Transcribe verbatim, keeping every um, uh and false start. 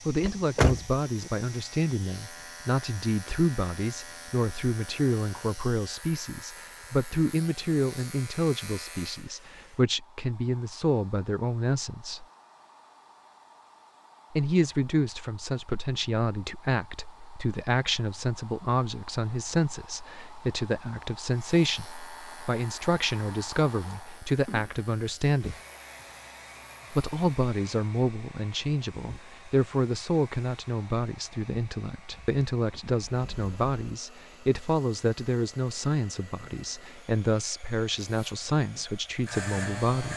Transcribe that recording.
For the intellect knows bodies by understanding them, not indeed through bodies, nor through material and corporeal species, but through immaterial and intelligible species, which can be in the soul by their own essence. And he is reduced from such potentiality to act, to the action of sensible objects on his senses, yet to the act of sensation, by instruction or discovery, to the act of understanding. But all bodies are mobile and changeable, therefore the soul cannot know bodies through the intellect. The intellect does not know bodies, it follows that there is no science of bodies, and thus perishes natural science which treats of mobile bodies.